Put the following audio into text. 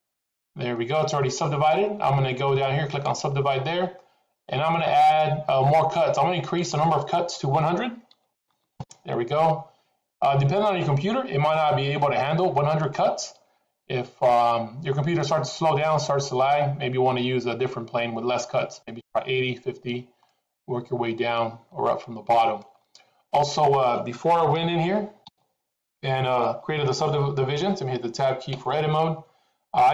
There we go. It's already subdivided. I'm going to go down here, click on subdivide there, and I'm going to add more cuts. I'm going to increase the number of cuts to 100. There we go. Depending on your computer, it might not be able to handle 100 cuts. If your computer starts to slow down, starts to lag, maybe you want to use a different plane with less cuts. Maybe try 80, 50, work your way down or up from the bottom. Also, before I went in here and created the subdivisions, I'm going to hit the tab key for edit mode.